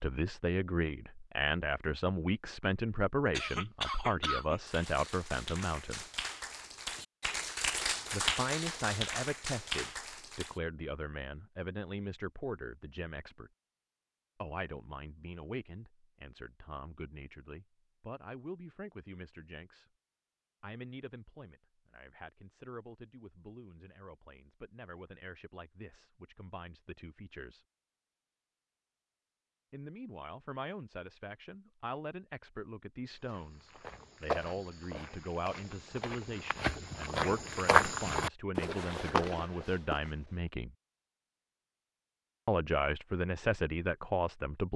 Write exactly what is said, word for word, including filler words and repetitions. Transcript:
To this they agreed, and after some weeks spent in preparation, a party of us set out for Phantom Mountain. "The finest I have ever tested," declared the other man, evidently Mister Porter, the gem expert. "Oh, I don't mind being awakened," answered Tom good-naturedly. "But I will be frank with you, Mister Jenks. I am in need of employment, and I have had considerable to do with balloons and aeroplanes, but never with an airship like this, which combines the two features. In the meanwhile, for my own satisfaction, I'll let an expert look at these stones." They had all agreed to go out into civilization and work for enough funds to enable them to go on with their diamond making. Apologized for the necessity that caused them to